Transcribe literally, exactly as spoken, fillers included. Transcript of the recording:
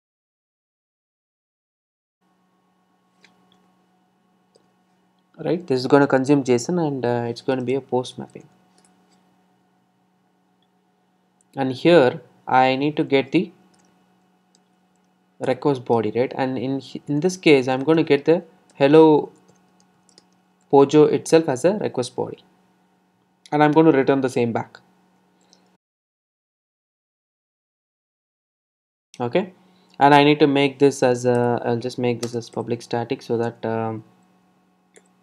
right? This is going to consume JSON, and uh, it's going to be a post mapping. And here I need to get the request body, right? And in in this case I'm going to get the hello Pojo itself as a request body, and I'm going to return the same back. Okay, and I need to make this as a, I'll just make this as public static so that um,